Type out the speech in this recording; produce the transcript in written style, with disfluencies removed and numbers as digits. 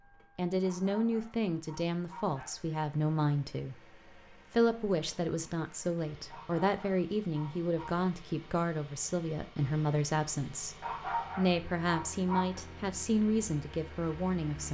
and it is no new thing to damn the faults we have no mind to. Philip wished that it was not so late, or that very evening he would have gone to keep guard over Sylvia in her mother's absence. Nay, perhaps he might have seen reason to give her a warning of some